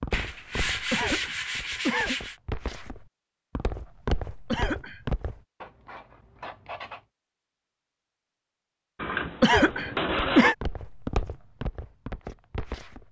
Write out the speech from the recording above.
(no speech)